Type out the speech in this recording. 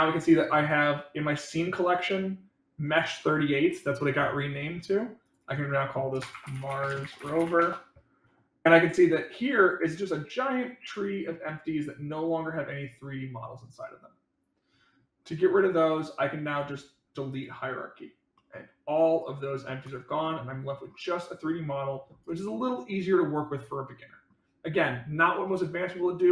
Now we can see that I have in my scene collection Mesh 38s. That's what it got renamed to. I can now call this Mars rover. And I can see that here is just a giant tree of empties that no longer have any 3D models inside of them. To get rid of those, I can now just delete hierarchy. And all of those empties are gone, and I'm left with just a 3D model, which is a little easier to work with for a beginner. Again, not what most advanced people would do.